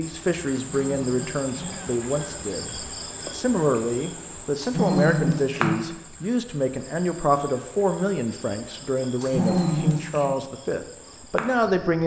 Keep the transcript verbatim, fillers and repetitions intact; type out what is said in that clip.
These fisheries bring in the returns they once did. Similarly, the Central American fisheries used to make an annual profit of four million francs during the reign of King Charles the Fifth, but now they bring